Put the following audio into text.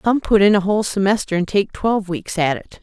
Some put in a whole semester and take 12 weeks at it.